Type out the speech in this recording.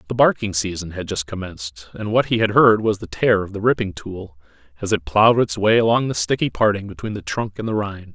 The barking season had just commenced, and what he had heard was the tear of the ripping tool as it plowed its way along the sticky parting between the trunk and the rind.